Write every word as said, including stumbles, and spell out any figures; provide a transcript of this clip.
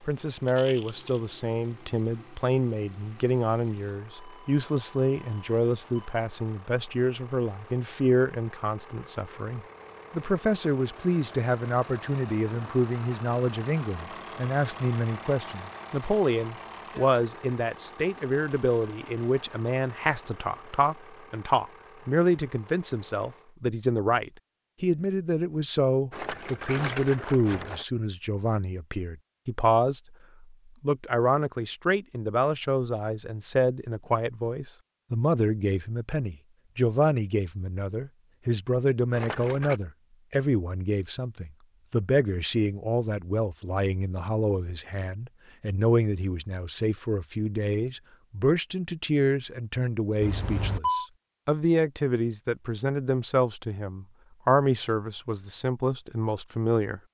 Princess Mary was still the same timid, plain maiden, getting on in years, uselessly and joylessly passing the best years of her life in fear and constant suffering. The professor was pleased to have an opportunity of improving his knowledge of England, and asked me many questions. Napoleon was in that state of irritability in which a man has to talk, talk, and talk, merely to convince himself that he's in the right. He admitted that it was so, but things would improve as soon as Giovanni appeared. He paused, looked ironically straight into Balashöv's eyes, and said in a quiet voice, "The mother gave him a penny. Giovanni gave him another, his brother Domenico another. Everyone gave something. The beggar, seeing all that wealth lying in the hollow of his hand, and knowing that he was now safe for a few days, burst into tears and turned away speechless." Of the activities that presented themselves to him, army service was the simplest and most familiar.